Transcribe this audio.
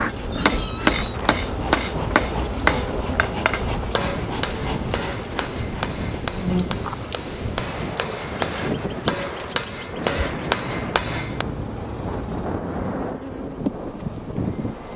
(no speech)